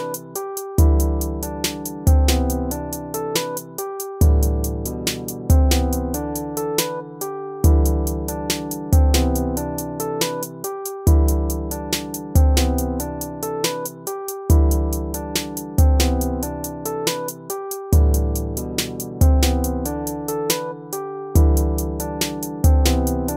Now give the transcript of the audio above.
(no speech)